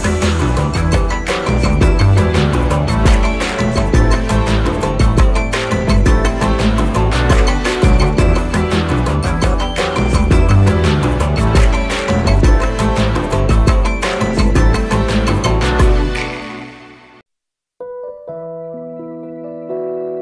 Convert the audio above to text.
(no speech)